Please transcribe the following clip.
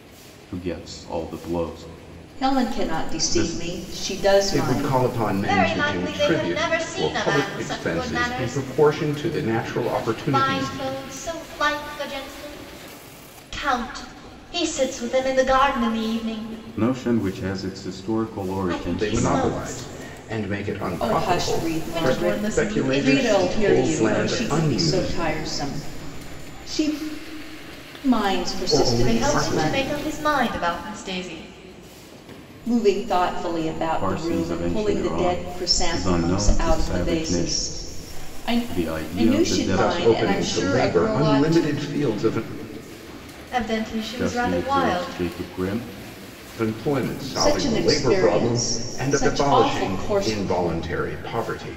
who gets all the blows. Helen cannot deceive me. She does mine. It would call upon men to contribute for public expenses in proportion to the natural opportunities. Fine clothes, so like a gentleman. Count. He sits with them in the garden in the evening. Notion which has its historical origin. They monopolize and make it unprofitable. Oh, hush, Reed. Rita will hear you, or she can be so tiresome. She minds persistent. They help him to make up his mind about Miss Daisy. Moving thoughtfully about the room and pulling the dead chrysanthemums out of the vases. I knew she'd mind, and I'm sure a girl unlimited fields of evidently she was rather wild. Employment, solving the labor problem, and of abolishing involuntary poverty.